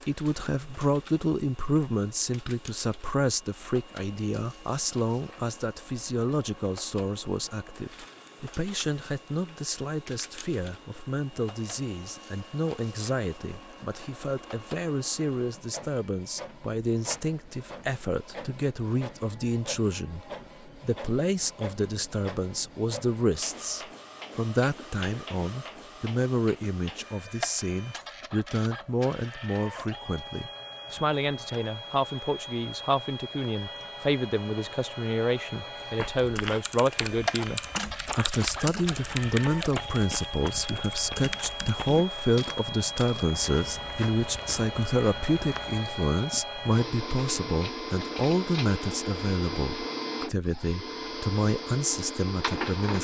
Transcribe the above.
It would have brought little improvement simply to suppress the freak idea as long as that physiological source was active. The patient had not the slightest fear of mental disease and no anxiety, but he felt a very serious disturbance by the instinctive effort to get rid of the intrusion. The place of the disturbance was the wrists. From that time on, the memory image of this scene returned more and more frequently. The smiling entertainer, half in Portuguese, half in Ticunian, favoured them with his customary oration in a tone of the most rollicking good humour. After studying the fundamental principles, we have sketched the whole field of disturbances in which psychotherapeutic influence might be possible and all the methods available. Activity, to my unsystematic reminiscence,